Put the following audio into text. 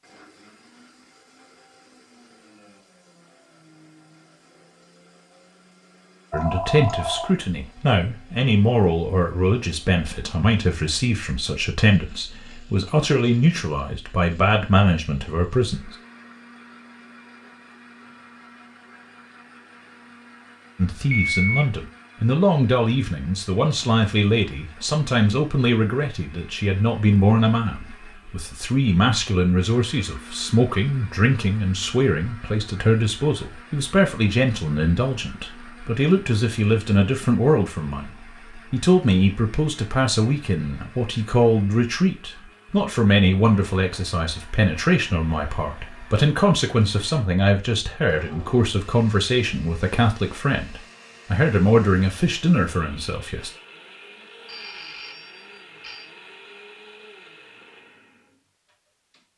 And attentive scrutiny. Now, any moral or religious benefit I might have received from such attendance was utterly neutralised by bad management of our prisons. And thieves in London. In the long dull evenings, the once lively lady sometimes openly regretted that she had not been born a man, with the 3 masculine resources of smoking, drinking and swearing placed at her disposal. He was perfectly gentle and indulgent, but he looked as if he lived in a different world from mine. He told me he proposed to pass a week in what he called retreat, not from any wonderful exercise of penetration on my part, but in consequence of something I have just heard in course of conversation with a Catholic friend. I heard him ordering a fish dinner for himself yesterday.